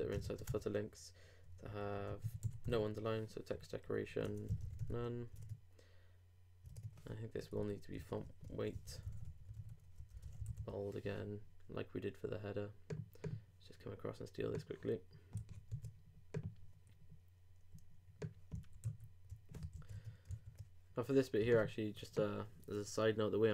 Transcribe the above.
that are inside the footer links that have no underline, so text decoration, none. I think this will need to be font weight bold again, like we did for the header. Let's just come across and steal this quickly. Now for this bit here, actually, just as a side note, the way